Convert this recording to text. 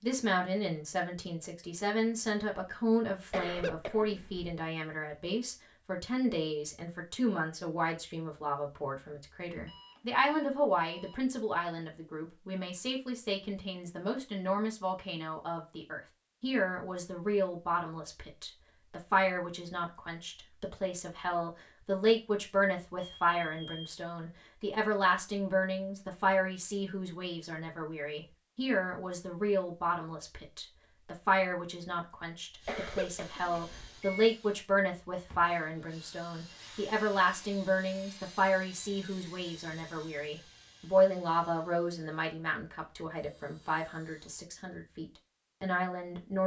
This mountain in 1767 sent up a cone of flame of 40 feet in diameter at base for 10 days, and for 2 months a wide stream of lava poured from its crater. The island of Hawaii, the principal island of the group, we may safely say contains the most enormous volcano of the Earth. Here was the real bottomless pit, the fire which is not quenched, the place of hell, the lake which burneth with fire and brimstone, the everlasting burnings, the fiery sea whose waves are never weary. Here was the real bottomless pit, the fire which is not quenched, the place of hell, the lake which burneth with fire and brimstone, the everlasting burnings, the fiery sea whose waves are never weary. Boiling lava rose in the mighty mountain cup to a height of from 500 to 600 feet. An island north